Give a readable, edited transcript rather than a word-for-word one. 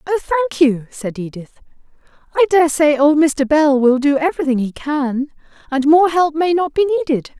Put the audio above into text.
"Oh, thank you," said Edith. "I dare say old Mr. Bell will do everything he can, and more help may not be needed."